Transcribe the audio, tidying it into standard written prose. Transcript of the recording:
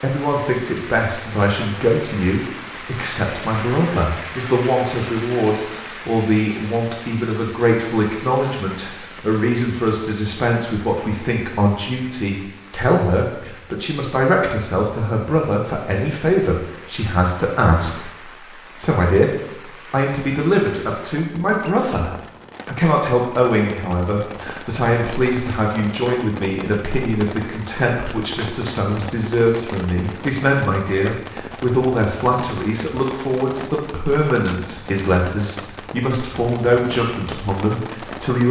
Everyone thinks it best that I should go to you, except my brother. Is the want of reward, or the want even of a grateful acknowledgment, a reason for us to dispense with what we think our duty? Tell her, that she must direct herself to her brother for any favour she has to ask. So, my dear, I am to be delivered up to my brother. I cannot help owning, however, that I am pleased to have you join with me in opinion of the contempt which Mr. Solmes deserves from me. These men, my dear, with all their flatteries, look forward to the permanent his letters. You must form no judgment upon them till you